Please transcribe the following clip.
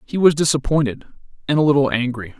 He was disappointed and a little angry.